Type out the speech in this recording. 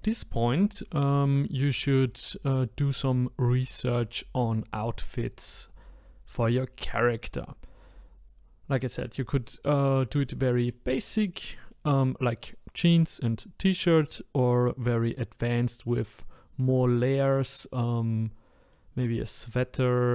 this point, you should do some research on outfits for your character. Like I said, you could do it very basic, like jeans and t-shirt, or very advanced with more layers, maybe a sweater